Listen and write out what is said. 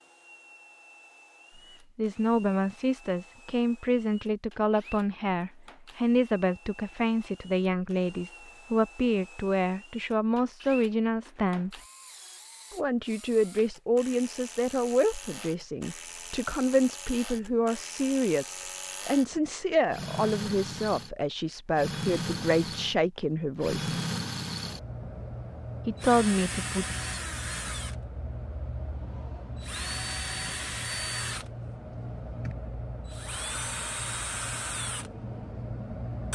These nobleman's sisters came presently to call upon her, and Isabel took a fancy to the young ladies, who appeared to her to show a most original stamp. I want you to address audiences that are worth addressing, to convince people who are serious and sincere. Olive herself, as she spoke, heard the great shake in her voice. He told me to put